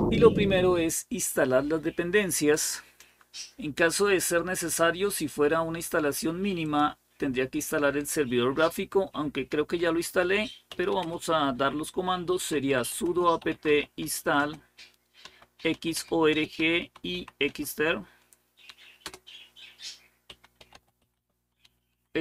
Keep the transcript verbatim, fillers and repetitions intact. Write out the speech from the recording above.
Y lo primero es instalar las dependencias. En caso de ser necesario, si fuera una instalación mínima, tendría que instalar el servidor gráfico, aunque creo que ya lo instalé, pero vamos a dar los comandos. Sería sudo apt install xorg y xter.